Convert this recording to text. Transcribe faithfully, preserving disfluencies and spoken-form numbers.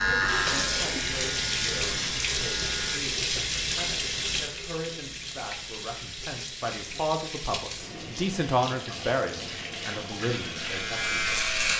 Congratulations, Will. You have succeeded. Evidence that courage and success were recompensed by the applause of the public, decent honors of burial, and the validity of their testimony.